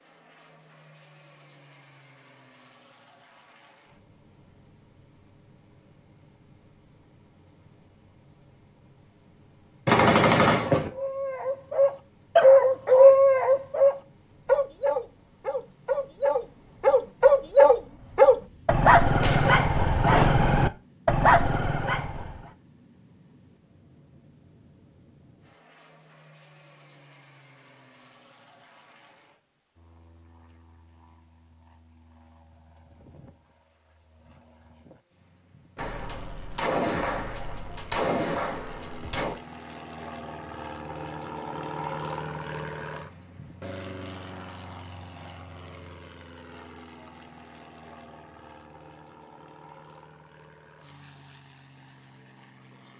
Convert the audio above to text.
(no speech)